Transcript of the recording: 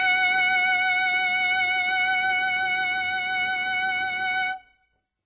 (no speech)